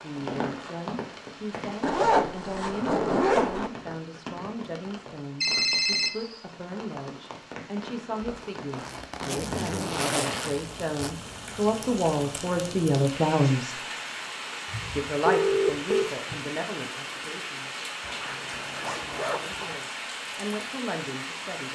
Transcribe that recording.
He sat and on the inside she found a strong jutting stone. He split a firm ledge, and she saw his figure, very tiny on that gray stone, go up the wall towards the yellow flowers. Give her life with some useful and benevolent occupations, and went to London to study.